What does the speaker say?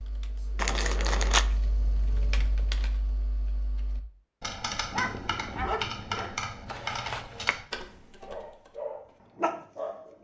(no speech)